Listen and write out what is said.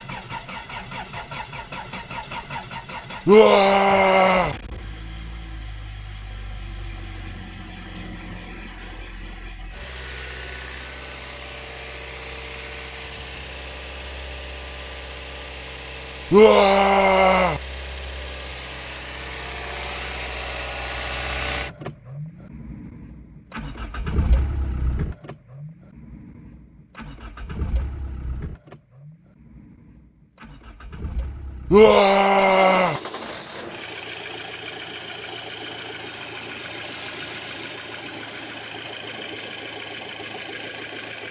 Ah! Ah! Ah!